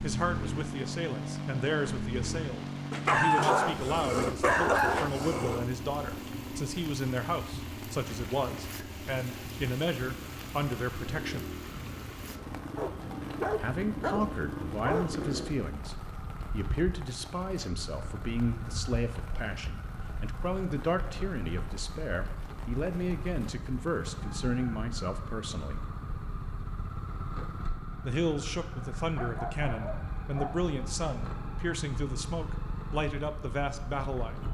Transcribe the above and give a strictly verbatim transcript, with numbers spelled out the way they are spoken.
His heart was with the assailants, and theirs with the assailed. And he would not speak aloud against the hopes of Colonel Woodville and his daughter, since he was in their house, such as it was, and, in a measure, under their protection. Having conquered the violence of his feelings, he appeared to despise himself for being the slave of passion, and quelling the dark tyranny of despair, he led me again to converse concerning myself personally. The hills shook with the thunder of the cannon, and the brilliant sun, piercing through the smoke, lighted up the vast battle line.